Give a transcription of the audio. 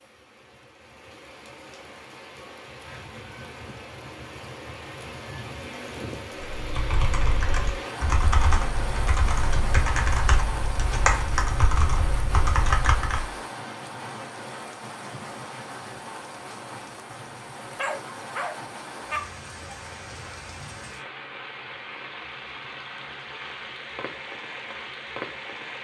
(no speech)